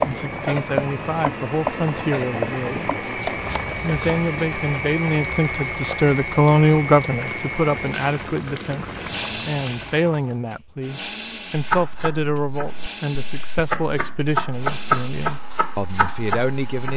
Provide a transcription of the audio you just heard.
In 1675, the whole frontier was ablaze. Nathaniel Bacon vainly attempted to stir the colonial governor to put up an adequate defense, and, failing in that plea, himself headed a revolt and a successful expedition against the Indians.